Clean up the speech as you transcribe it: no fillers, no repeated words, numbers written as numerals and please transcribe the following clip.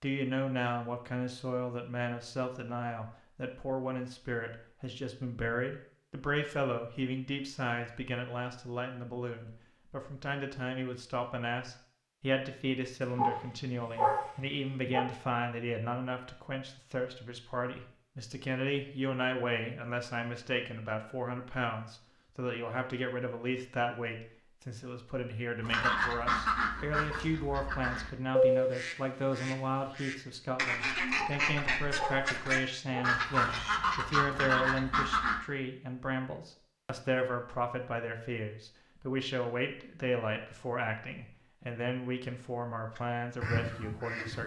Do you know now what kind of soil that man of self-denial, that poor one in spirit, has just been buried? The brave fellow, heaving deep sighs, began at last to lighten the balloon, but from time to time he would stop and ask. He had to feed his cylinder continually, and he even began to find that he had not enough to quench the thirst of his party. Mr. Kennedy, you and I weigh, unless I am mistaken, about 400 pounds, so that you'll have to get rid of at least that weight, since it was put in here to make up for us. Barely a few dwarf plants could now be noticed, like those on the wild heaths of Scotland. Then came the first tract of greyish sand and flint, with here and there a limpish tree and brambles. Must therefore profit by their fears, but we shall await daylight before acting, and then we can form our plans of rescue according to